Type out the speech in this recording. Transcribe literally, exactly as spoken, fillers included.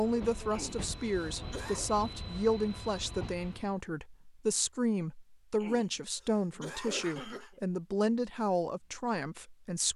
Only the thrust of spears, the soft, yielding flesh that they encountered, the scream, the wrench of stone from tissue, and the blended howl of triumph and